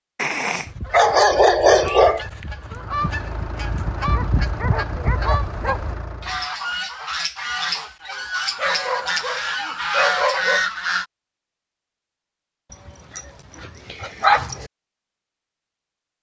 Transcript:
(no speech)